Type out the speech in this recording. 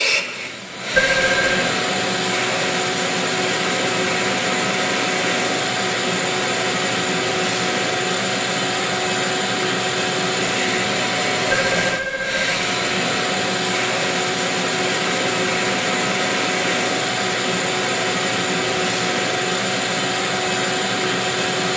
(no speech)